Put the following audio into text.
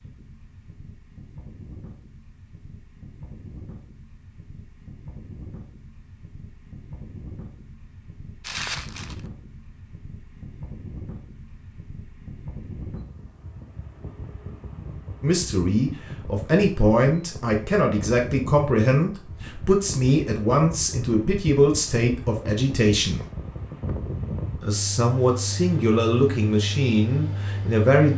Mystery of any point I cannot exactly comprehend puts me at once into a pitiable state of agitation. A somewhat singular-looking machine in a very